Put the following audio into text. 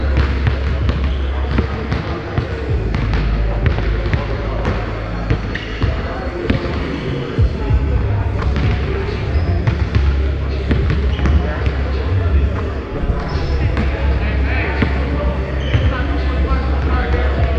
(no speech)